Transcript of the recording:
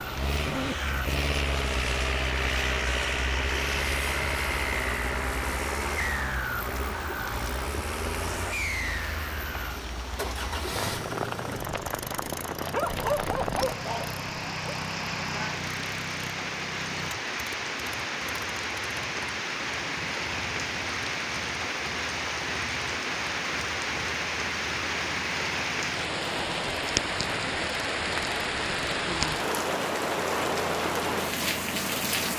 (no speech)